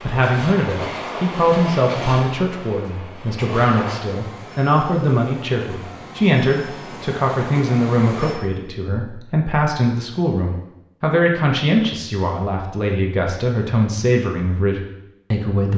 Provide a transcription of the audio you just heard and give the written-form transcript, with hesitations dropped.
But having heard of it, he called himself upon the churchwarden, Mr Brownrigg still, and offered the money cheerfully. She entered, took off her things in the room appropriated to her, and passed into the schoolroom. "How very conscientious you are!" laughed Lady Augusta, her tone savouring of ridicule. "Take away the